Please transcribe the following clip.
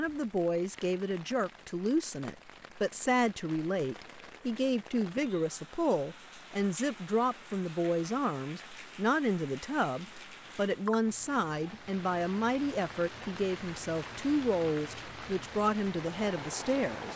One of the boys gave it a jerk to loosen it, but sad to relate, he gave too vigorous a pull, and Zip dropped from the boy's arms, not into the tub, but at one side, and by a mighty effort he gave himself 2 rolls which brought him to the head of the stairs.